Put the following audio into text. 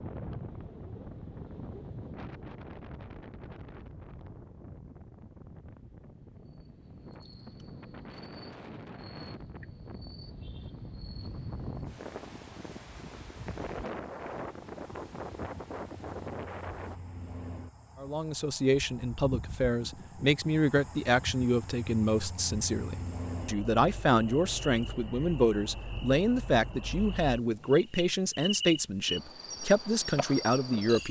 Our long association in public affairs makes me regret the action you have taken most sincerely. You that I found your strength with women voters lay in the fact that you had, with great patience and statesmanship, kept this country out of the European